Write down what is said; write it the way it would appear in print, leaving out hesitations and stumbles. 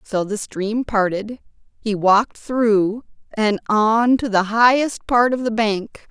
So the stream parted. He walked through and on to the highest part of the bank.